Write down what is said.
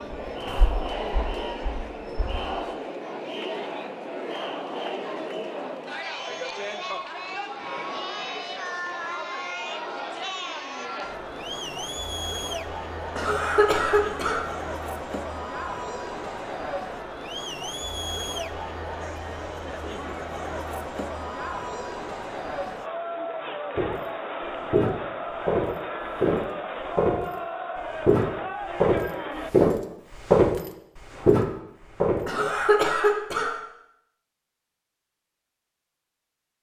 (no speech)